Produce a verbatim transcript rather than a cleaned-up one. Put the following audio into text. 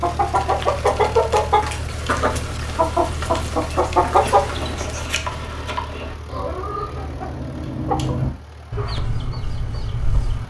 (no speech)